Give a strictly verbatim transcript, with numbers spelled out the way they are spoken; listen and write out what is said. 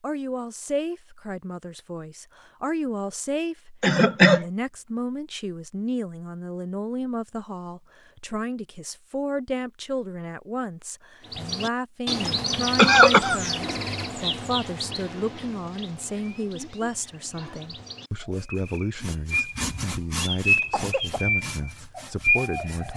"Are you all safe?" cried Mother's voice. "Are you all safe?" And the next moment she was kneeling on the linoleum of the hall, trying to kiss four damp children at once, and laughing and crying by turns, while Father stood looking on and saying he was blessed or something. Socialist revolutionaries and the United Social Democrats supported more